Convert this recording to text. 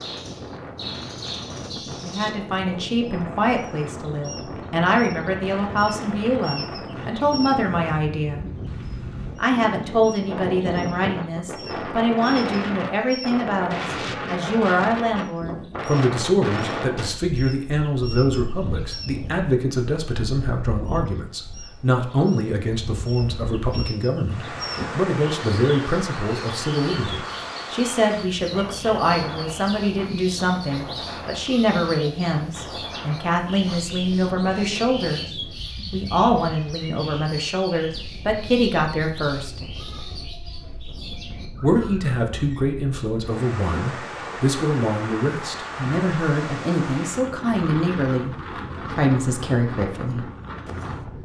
I had to find a cheap and quiet place to live, and I remembered the yellow house in Beulah and told Mother my idea. I haven't told anybody that I'm writing this, but I wanted you to know everything about us, as you are our landlord. From the disorders that disfigure the annals of those republics, the advocates of despotism have drawn arguments, not only against the forms of republican government, but against the very principles of civil liberty. She said we should look so idle if somebody didn't do something, but she never really hems, and Kathleen is leaning over Mother's shoulder. We all wanted to lean over Mother's shoulder, but Kitty got there first. Were he to have too great influence over one, this would alarm the rest. I never heard of anything so kind and neighborly, cried Mrs. Carey gratefully.